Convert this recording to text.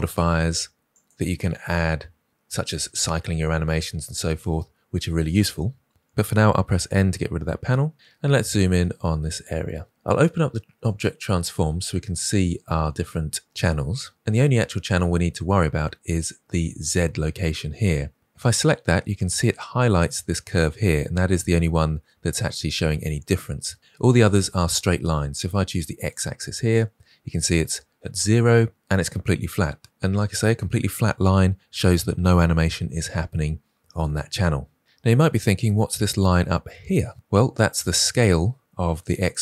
modifiers that you can add, such as cycling your animations and so forth, which are really useful. But for now, I'll press N to get rid of that panel, and let's zoom in on this area. I'll open up the object transform so we can see our different channels, and the only actual channel we need to worry about is the Z location here. If I select that, you can see it highlights this curve here, and that is the only one that's actually showing any difference. All the others are straight lines. So if I choose the X-axis here, you can see it's at 0 and it's completely flat. And like I say, a completely flat line shows that no animation is happening on that channel. Now you might be thinking, what's this line up here? Well, that's the scale of the X